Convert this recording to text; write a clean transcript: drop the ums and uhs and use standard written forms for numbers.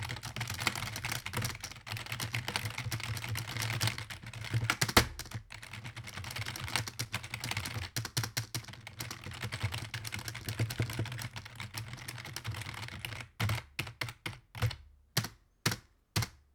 (no speech)